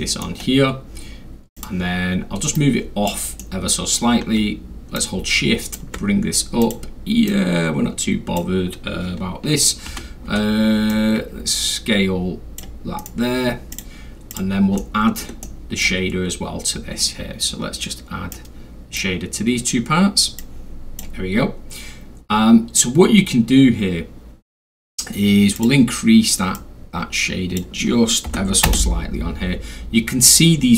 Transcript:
this on here, and then I'll just move it off ever so slightly. Let's hold shift, bring this up. Yeah, we're not too bothered about this. Let's scale that there, and then we'll add the shader as well to this here. So let's just add the shader to these two parts. There we go. So what you can do here is we'll increase that shader just ever so slightly on here. You can see these